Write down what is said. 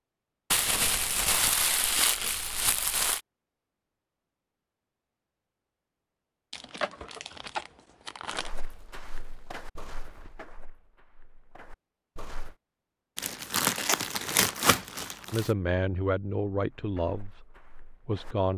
As a man who had no right to love was gone